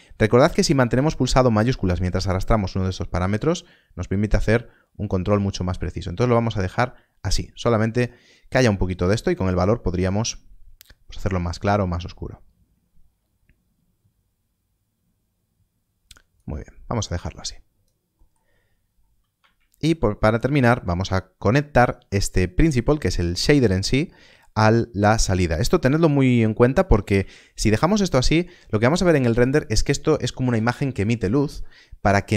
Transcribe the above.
Recordad que si mantenemos pulsado mayúsculas mientras arrastramos uno de estos parámetros, nos permite hacer un control mucho más preciso. Entonces lo vamos a dejar así, solamente que haya un poquito de esto y con el valor podríamos hacerlo más claro o más oscuro. Muy bien, vamos a dejarlo así. Y para terminar vamos a conectar este principal, que es el shader en sí, a la salida. Esto tenedlo muy en cuenta porque si dejamos esto así, lo que vamos a ver en el render es que esto es como una imagen que emite luz para que